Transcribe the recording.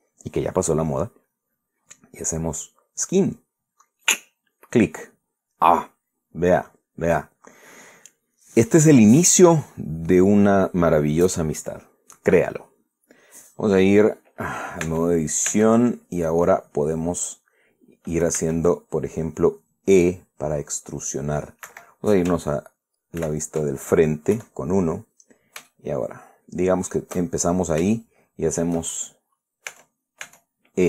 y que ya pasó la moda, y hacemos skin. Clic. Vea. Este es el inicio de una maravillosa amistad. Créalo. Vamos a ir a nueva edición y ahora podemos ir haciendo, por ejemplo, E para extrusionar. Vamos a irnos a la vista del frente con 1. Y ahora, digamos que empezamos ahí y hacemos